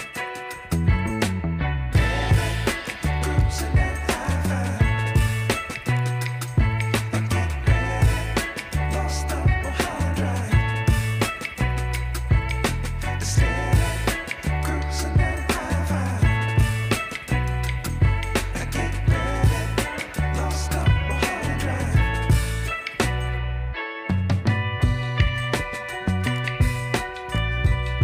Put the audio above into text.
(no speech)